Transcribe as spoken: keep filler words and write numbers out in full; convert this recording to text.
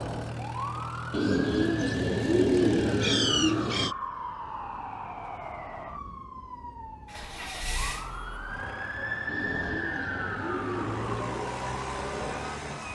(no speech)